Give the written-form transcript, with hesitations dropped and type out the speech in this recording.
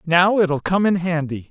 Now it'll come in handy.